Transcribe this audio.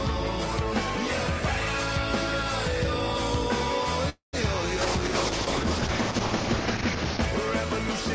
(no speech)